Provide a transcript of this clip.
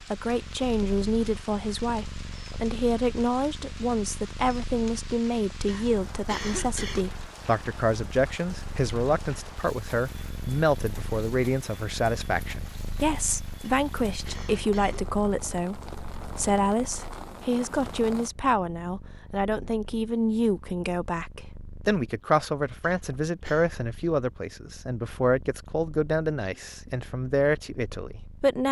A great change was needed for his wife, and he had acknowledged at once that everything must be made to yield to that necessity. Dr. Carr's objections, his reluctance to part with her, melted before the radiance of her satisfaction. "Yes, vanquished, if you like to call it so," said Alice. "He has got you in his power now, and I don't think even you can go back." "Then we could cross over to France and visit Paris and a few other places, and before it gets cold go down to Nice, and from there to Italy." "But now